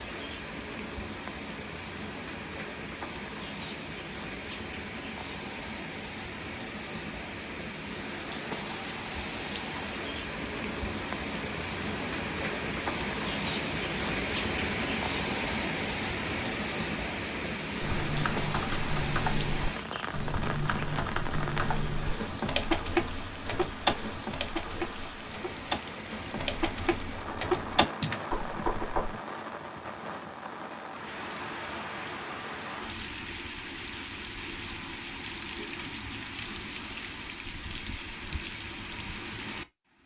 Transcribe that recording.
(no speech)